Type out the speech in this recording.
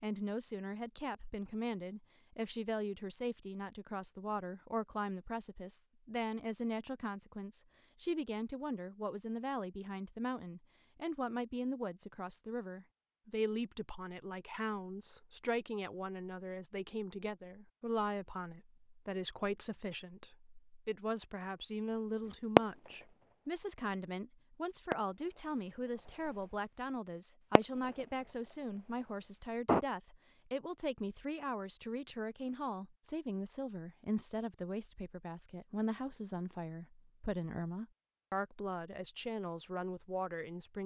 And no sooner had Cap been commanded, if she valued her safety, not to cross the water or climb the precipice, than, as a natural consequence, she began to wonder what was in the valley behind the mountain, and what might be in the woods across the river. They leaped upon it like hounds, striking at one another as they came together. Rely upon it, that is quite sufficient. It was perhaps even a little too much. Mrs. Condiment, once for all, do tell me who this terrible Black Donald is. I shall not get back so soon. My horse is tired to death. It will take me 3 hours to reach Hurricane Hall." "Saving the silver instead of the waste paper basket when the house is on fire," put in Irma. "Dark blood as channels run with water in spring